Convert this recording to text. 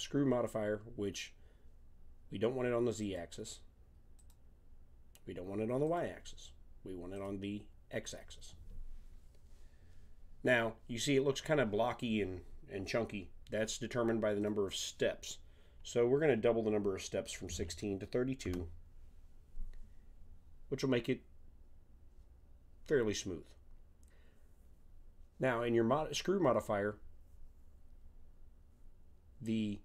screw modifier, which we don't want it on the z-axis. We don't want it on the y-axis. We want it on the x-axis. Now, you see it looks kind of blocky and chunky. That's determined by the number of steps. So we're going to double the number of steps from 16 to 32, which will make it fairly smooth. Now, in your screw modifier, the